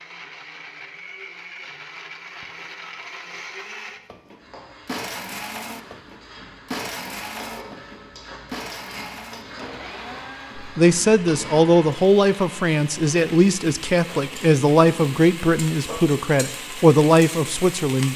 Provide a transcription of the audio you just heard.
They said this although the whole life of France is at least as Catholic as the life of Great Britain is plutocratic, or the life of Switzerland